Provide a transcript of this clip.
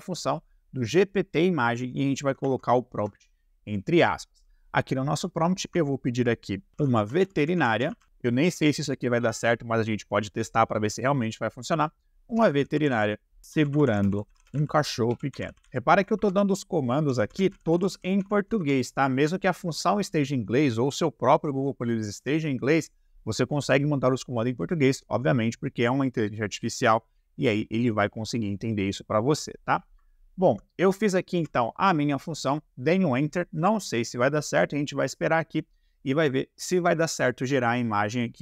função do GPT-imagem e a gente vai colocar o prompt entre aspas. Aqui no nosso prompt eu vou pedir aqui uma veterinária. Eu nem sei se isso aqui vai dar certo, mas a gente pode testar para ver se realmente vai funcionar. Uma veterinária segurando um cachorro pequeno. Repara que eu estou dando os comandos aqui todos em português, tá? Mesmo que a função esteja em inglês ou o seu próprio Google Poliglot esteja em inglês, você consegue mandar os comandos em português, obviamente, porque é uma inteligência artificial e aí ele vai conseguir entender isso para você, tá? Bom, eu fiz aqui então a minha função, dei um Enter, não sei se vai dar certo, a gente vai esperar aqui e vai ver se vai dar certo gerar a imagem aqui